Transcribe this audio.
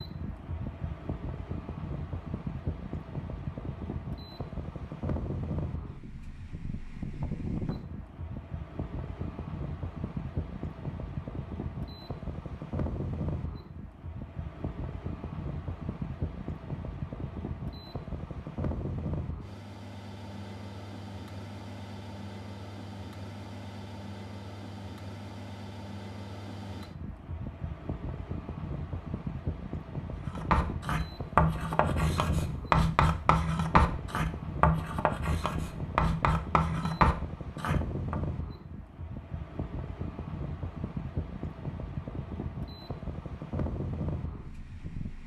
(no speech)